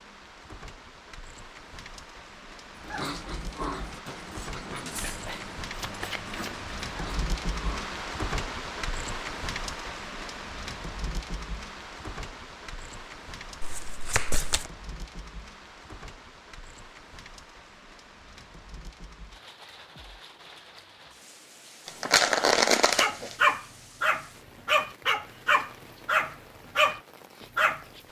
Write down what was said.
(no speech)